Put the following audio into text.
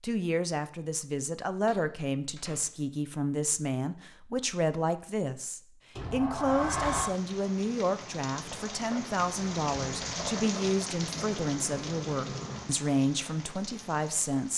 2 years after this visit, a letter came to Tuskegee from this man, which read like this: "Enclosed, I send you a New York draft for $10,000 to be used in furtherance of your work. Range from 25 cents